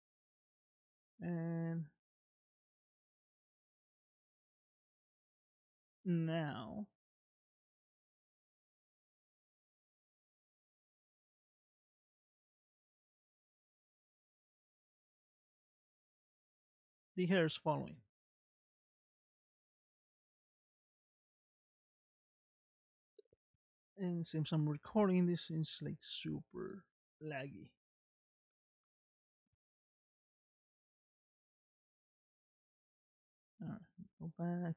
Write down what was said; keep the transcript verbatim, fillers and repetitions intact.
And now the hair is following. And since I'm recording this, it's like super laggy. Alright, go back.